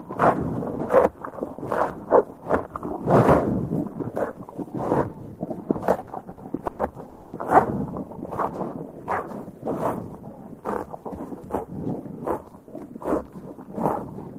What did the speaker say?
(no speech)